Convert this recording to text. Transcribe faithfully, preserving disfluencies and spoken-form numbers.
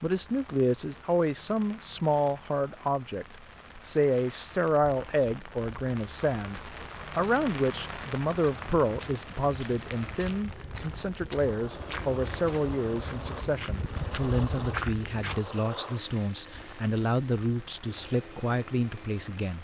but its nucleus is always some small, hard object, say a sterile egg or a grain of sand, around which the mother-of-pearl is deposited in thin, concentric layers over several years in succession. The limbs of the tree had dislodged the stones and allowed the roots to slip quietly into place again.